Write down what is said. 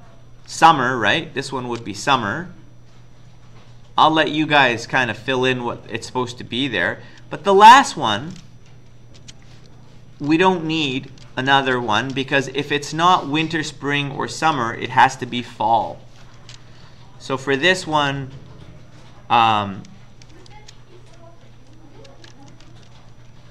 summer, right? This one would be summer. I'll let you guys kind of fill in what it's supposed to be there. But the last one, we don't need another one because if it's not winter, spring, or summer, it has to be fall. So for this one,